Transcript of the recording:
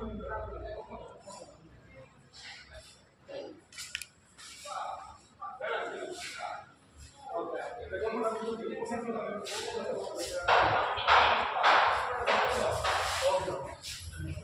(no speech)